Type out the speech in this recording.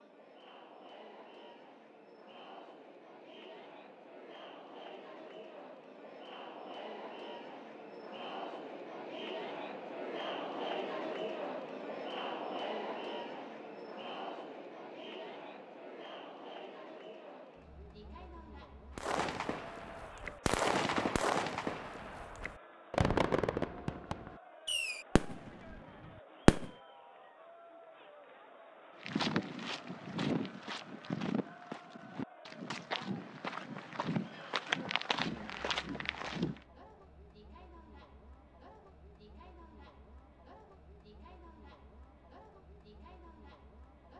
(no speech)